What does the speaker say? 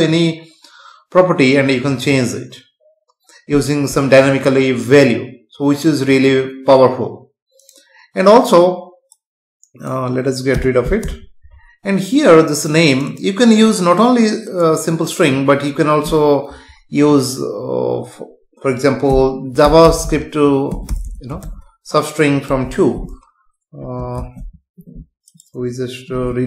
any property and you can change it using some dynamically value, so which is really powerful. And also let us get rid of it. And here this name, you can use not only a simple string, but you can also use for example JavaScript to substring from 2. We just read